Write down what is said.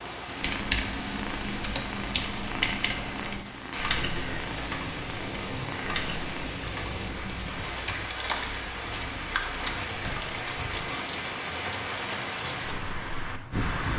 (no speech)